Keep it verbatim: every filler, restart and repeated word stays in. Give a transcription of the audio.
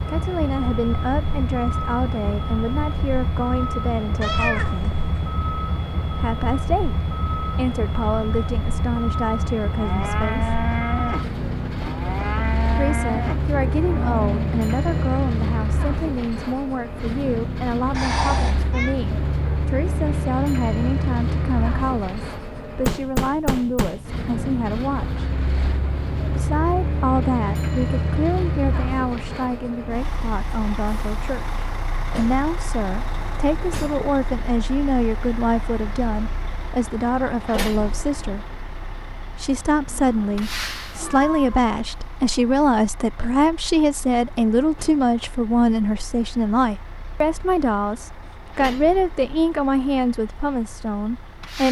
Catalina had been up and dressed all day and would not hear of going to bed until Paula came. Half past eight, answered Paula, lifting astonished eyes to her cousin's face. Teresa, you are getting old, and another girl in the house simply means more work for you and a lot more problems for me. Teresa seldom had any time to come and call us, but she relied on Louis, as he had a watch. Beside all that, we could clearly hear the hours strike in the great clock on Barnhill Church. And now, sir, take this little orphan as you know your good wife would have done, as the daughter of her beloved sister. She stopped suddenly, slightly abashed, as she realized that perhaps she had said a little too much for one in her station in life. I dressed my dolls, got rid of the ink on my hands with pumice stone,